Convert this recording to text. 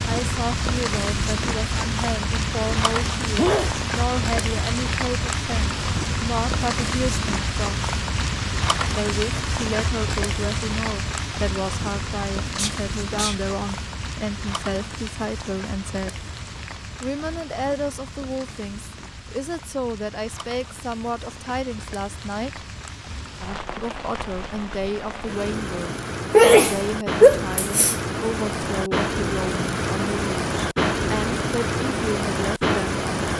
I softly wrote that he was unhanged before no shield, nor had he any cape of fence, nor but a deerskin frock. Therewith he led her to a grassy knoll that was hard by, and set her down thereon, and himself beside her, and said, Women and elders of the Wolfings, is it so that I spake somewhat of tidings last night? Of Otter and they of the Rainbow, they had the tidings of overthrow of the Romans on the reach, and that Eagle had left them on the